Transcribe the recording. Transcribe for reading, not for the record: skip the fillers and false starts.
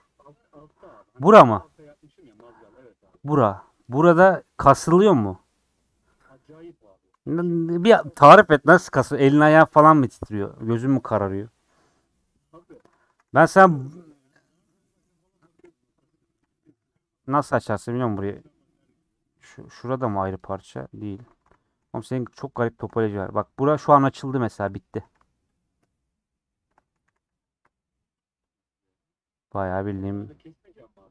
Bura mı? Burada kasılıyor mu? Bir tarif et, nasıl kasılıyor? Elin ayağın falan mı titriyor? Gözüm mü kararıyor? Ben sen nasıl açarsın biliyor musun burayı? Şurada mı ayrı parça? Değil. Ama senin çok garip topoloji var. Bak bura şu an açıldı mesela, bitti. Bayağı bildiğim.